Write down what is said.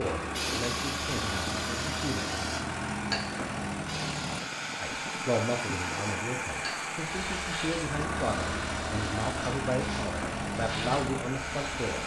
Bom, nossa, since this is usually hand product and is not copyrighted product, we have allowed you on the spot store.